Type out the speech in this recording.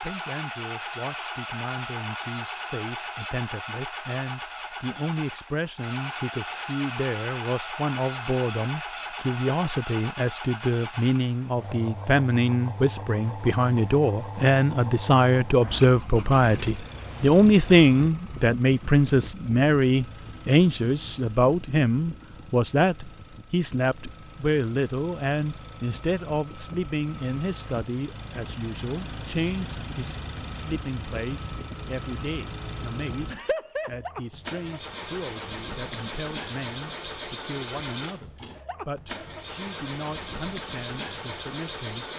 St. Andrew watched the commander-in-chief's face attentively, and the only expression he could see there was one of boredom, curiosity as to the meaning of the feminine whispering behind the door, and a desire to observe propriety. The only thing that made Princess Mary anxious about him was that he slept very little, and instead of sleeping in his study as usual, changed his sleeping place every day, amazed at the strange cruelty that impels men to kill one another. But she did not understand the significance